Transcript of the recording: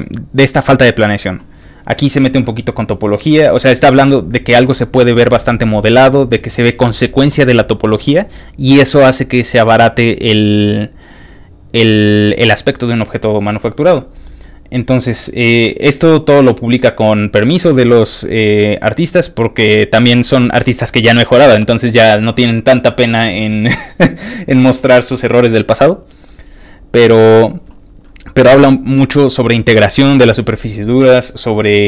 esta falta de planeación. Aquí se mete un poquito con topología, o sea, está hablando de que algo se puede ver bastante modelado, de que se ve consecuencia de la topología, y eso hace que se abarate el aspecto de un objeto manufacturado. Entonces, esto todo lo publica con permiso de los artistas, porque también son artistas que ya han mejorado, entonces ya no tienen tanta pena en, en mostrar sus errores del pasado. Pero habla mucho sobre integración de las superficies duras, sobre